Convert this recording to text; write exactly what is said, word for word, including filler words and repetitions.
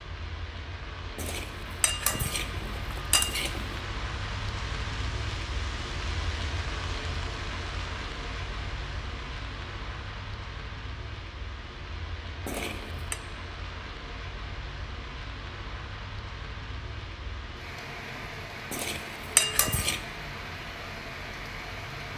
(no speech)